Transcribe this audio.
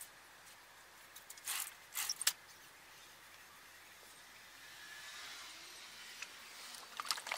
(no speech)